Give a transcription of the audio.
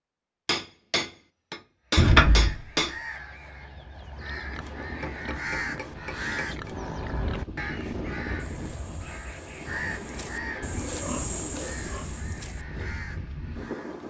(no speech)